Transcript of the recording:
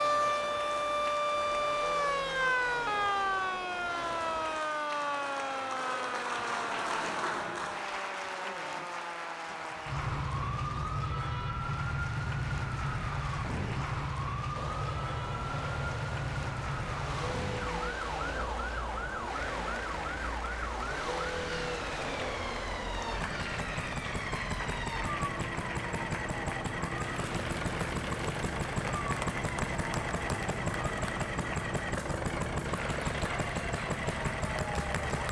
(no speech)